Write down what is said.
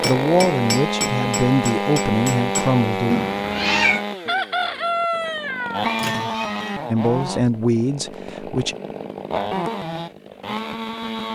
The wall in which had been the opening had crumbled away. Brambles and weeds, which